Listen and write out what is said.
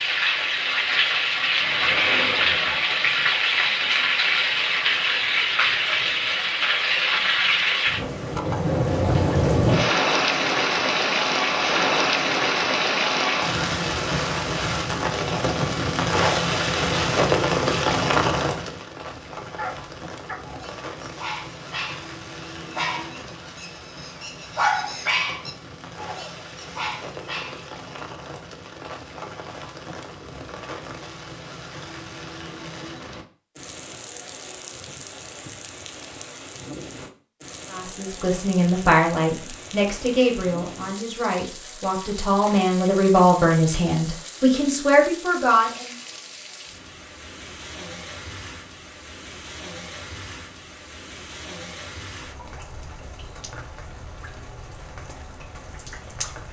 Glasses glistening in the firelight. Next to Gabriel, on his right, walked a tall man with a revolver in his hand. We can swear before God and...